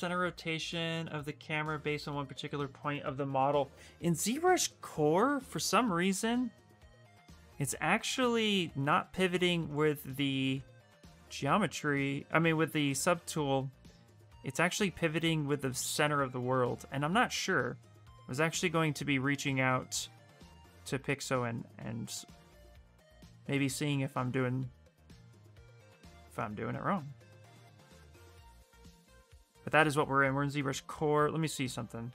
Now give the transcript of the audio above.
center rotation of the camera based on one particular point of the model. In ZBrush Core, for some reason, it's actually not pivoting with the geometry. I mean, with the subtool, it's actually pivoting with the center of the world, and I'm not sure. I was actually going to be reaching out to Pixo and maybe seeing if I'm doing it wrong. But that is what we're in. We're in ZBrush Core. Let me see something.